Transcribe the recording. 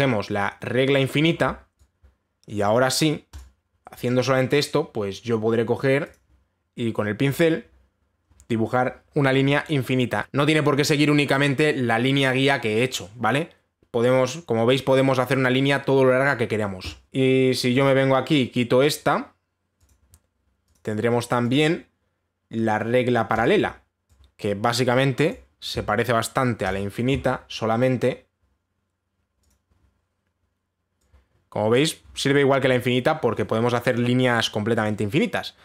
cogemos la regla infinita y ahora sí, haciendo solamente esto, pues yo podré coger y con el pincel dibujar una línea infinita. No tiene por qué seguir únicamente la línea guía que he hecho, ¿vale? Podemos, como veis, podemos hacer una línea todo lo larga que queramos. Y si yo me vengo aquí y quito esta, tendremos también la regla paralela, que básicamente se parece bastante a la infinita, solamente, como veis, sirve igual que la infinita porque podemos hacer líneas completamente infinitas.